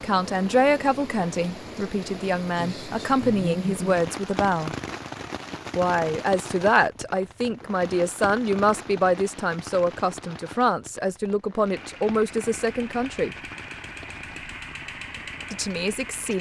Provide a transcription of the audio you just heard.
Count Andrea Cavalcanti, repeated the young man, accompanying his words with a bow. Why, as to that, I think, my dear son, you must be by this time so accustomed to France as to look upon it almost as a second country. To me, it's exceedingly